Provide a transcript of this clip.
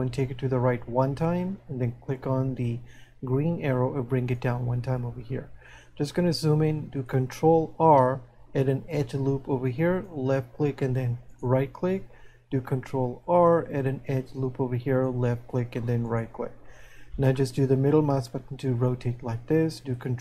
and take it to the right one time, and then click on the green arrow and bring it down one time over here. Just going to zoom in, do Control R, add an edge loop over here, left click and then right click, do Control R, add an edge loop over here, left click and then right click. Now just do the middle mouse button to rotate like this, do Control